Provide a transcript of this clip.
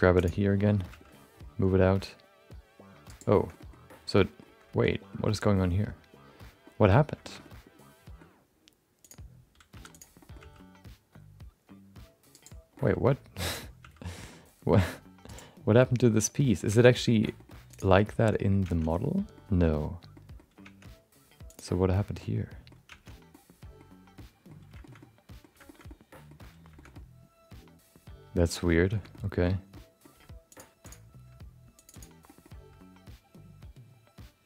Grab it here again. Move it out. Oh, so wait, what is going on here? What happened? Wait, what? What happened to this piece? Is it actually like that in the model? No. So what happened here? That's weird. Okay.